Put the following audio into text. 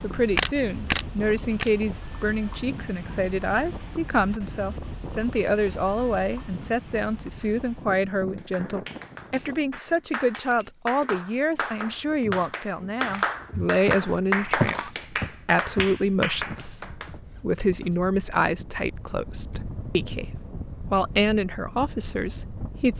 But pretty soon, noticing Katie's burning cheeks and excited eyes, he calmed himself, sent the others all away, and sat down to soothe and quiet her with gentle, "After being such a good child all the years, I am sure you won't fail now." He lay as one in a trance, absolutely motionless, with his enormous eyes tight closed. He came, while Anne and her officers, he